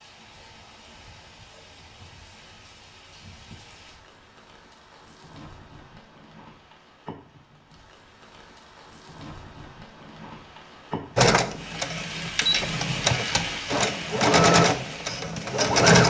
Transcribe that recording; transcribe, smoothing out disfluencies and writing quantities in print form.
(no speech)